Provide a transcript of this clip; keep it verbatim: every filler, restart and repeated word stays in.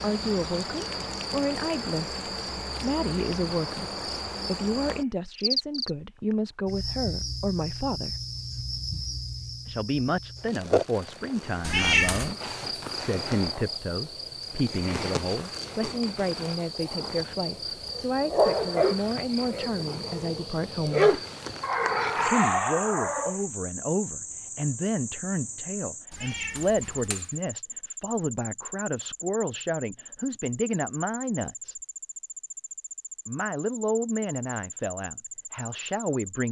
Are you a worker or an idler? Maddie is a worker. If you are industrious and good, you must go with her or my father. Shall be much thinner before springtime, my love, said Timmy Tiptoes, peeping into the hole. Blessings brighten as they take their flight, so I expect to look more and more charming as I depart homeward. Timmy rolled over and over, and then turned tail and fled toward his nest, followed by a crowd of squirrels shouting, "Who's been digging up my nuts?" "My little old man and I fell out. How shall we bring